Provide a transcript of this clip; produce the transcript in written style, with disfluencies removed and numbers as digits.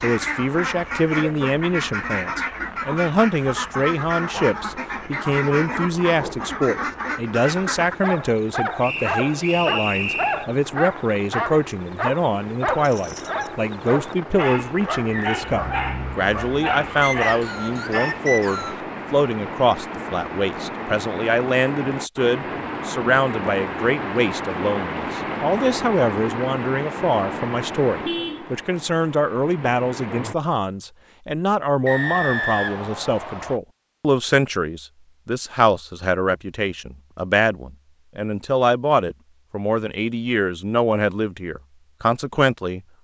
There was feverish activity in the ammunition plants, and the hunting of stray Han ships became an enthusiastic sport. A dozen Sacramentos had caught the hazy outlines of its rep rays approaching them head-on in the twilight, like ghostly pillars reaching into the sky. Gradually, I found that I was being borne forward, floating across the flat waste. Presently I landed and stood, surrounded by a great waste of loneliness. All this, however, is wandering afar from my story, which concerns our early battles against the Hans, and not our more modern problems of self-control. For centuries, this house has had a reputation, a bad one, and until I bought it, for more than 80 years, no one had lived here. Consequently,